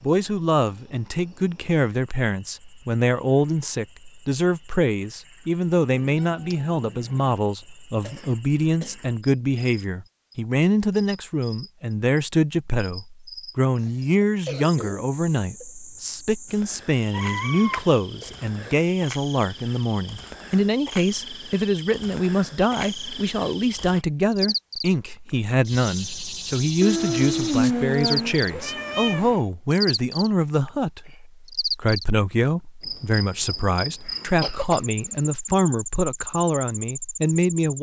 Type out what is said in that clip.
Boys who love and take good care of their parents when they are old and sick deserve praise, even though they may not be held up as models of obedience and good behavior. He ran into the next room, and there stood Geppetto, grown years younger overnight, spick and span in his new clothes and gay as a lark in the morning. And in any case, if it is written that we must die, we shall at least die together. Ink he had none, so he used the juice of blackberries or cherries. "Oh ho, where is the owner of the hut?" cried Pinocchio, very much surprised. "Trap caught me, and the farmer put a collar on me and made me a